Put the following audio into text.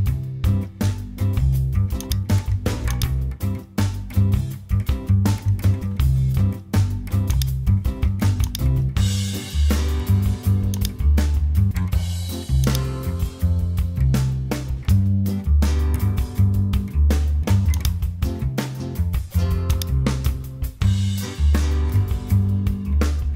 (no speech)